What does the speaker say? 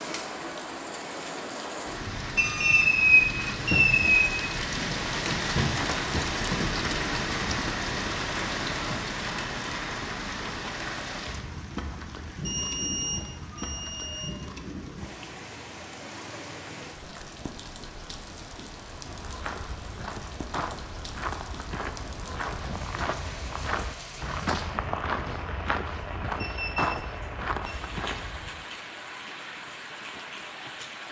(no speech)